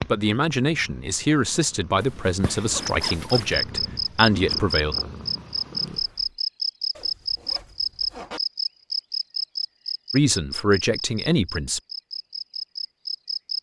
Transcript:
but the imagination is here assisted by the presence of a striking object, and yet prevail. Reason for rejecting any principle.